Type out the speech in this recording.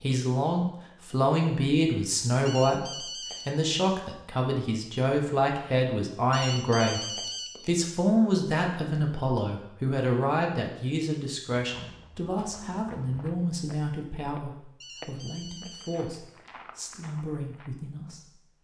His long, flowing beard was snow-white, and the shock that covered his Jove-like head was iron grey. His form was that of an Apollo who had arrived at years of discretion. Do us have an enormous amount of power, of latent force, slumbering within us?